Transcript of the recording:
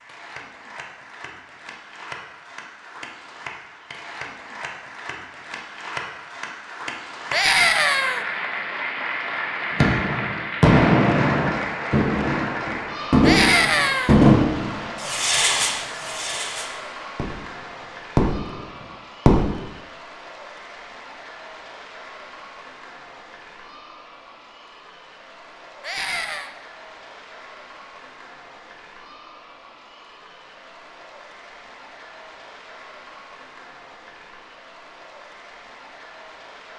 (no speech)